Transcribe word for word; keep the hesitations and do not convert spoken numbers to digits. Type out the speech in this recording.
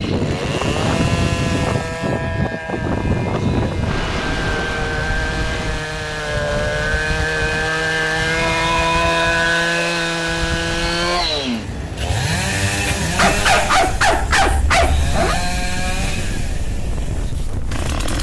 (no speech)